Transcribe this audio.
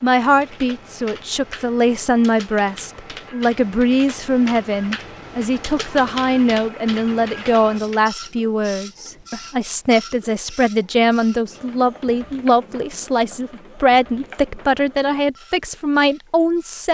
My heart beat so it shook the lace on my breast, like a breeze from heaven, as he took the high note and then let it go on the last few words. I sniffed as I spread the jam on those lovely, lovely slices of bread and thick butter that I had fixed for my own self.